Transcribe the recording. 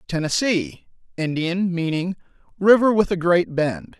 Tennessee, Indian, meaning river with a great bend.